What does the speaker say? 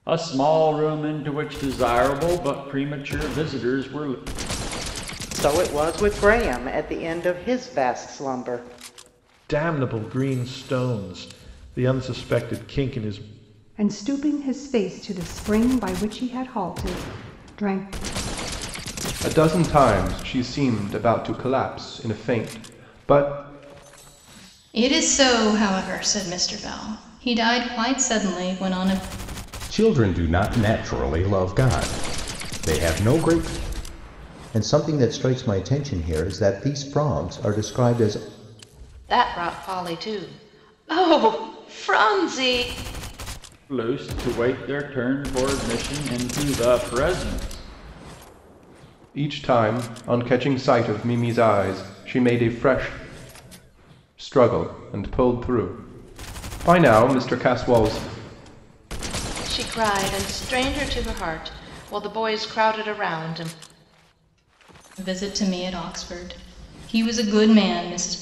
A small room into which desirable but premature visitors were... So it was with Graham at the end of his vast slumber. Damnable green stones, the unsuspected kink in his... And stooping his face to the spring by which he had halted, drank. A dozen times she seemed about to collapse in a faint, but... It is so, however, said Mr. Bell. He died quite suddenly when on a... Children do not naturally love God. They have no great... And something that strikes my attention here is that these frogs are described as... That brought Polly too. Oh, Phronsie! Loose to wait their turn for admission into the presence. Each time, on catching sight of Mimi's eyes, she made a fresh struggle and pulled through. By now, Mr. Caswell's... She cried and strained her to her heart, while the boys crowded around and... A visit to me at Oxford. He was a good man, Mrs.